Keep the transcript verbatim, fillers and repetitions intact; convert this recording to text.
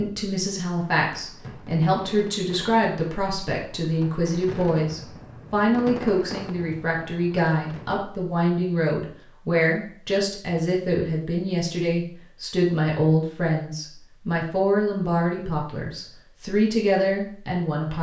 to Missus Halifax, and helped her to describe the prospect to the inquisitive boys, finally coaxing the refractory Guy up the winding road, where, just as if it had been yesterday, stood my old friends, my four Lombardy poplars, three together and one apart.